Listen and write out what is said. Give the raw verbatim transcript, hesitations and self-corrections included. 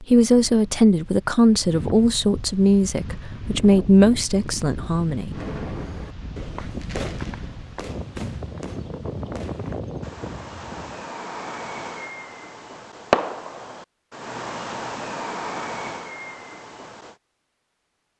He was also attended with a concert of all sorts of music, which made most excellent harmony.